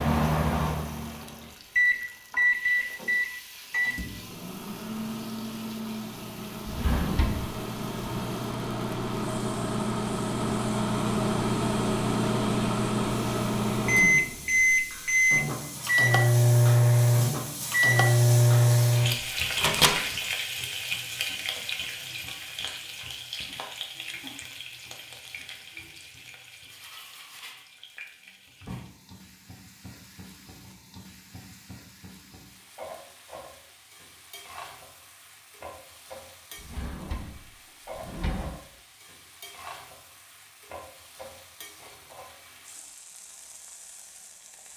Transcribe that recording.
(no speech)